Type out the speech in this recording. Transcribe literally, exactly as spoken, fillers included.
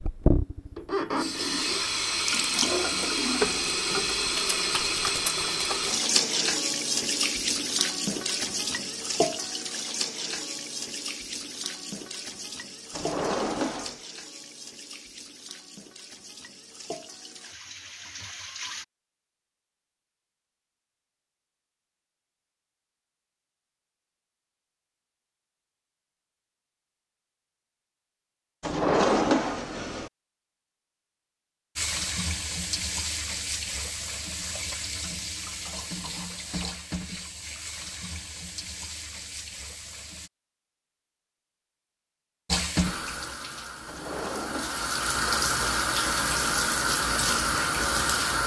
(no speech)